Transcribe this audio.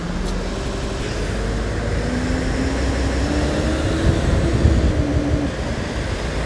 (no speech)